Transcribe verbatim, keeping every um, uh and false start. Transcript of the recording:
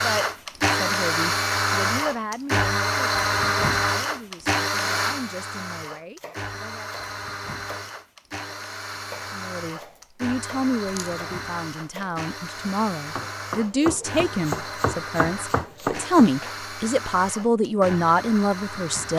But, said Herbie, would you have had me who was down just in my way? Melody, will you tell me where you are to be found in town and tomorrow? The deuce take him, said Clarence. Tell me, is it possible that you are not in love with her still?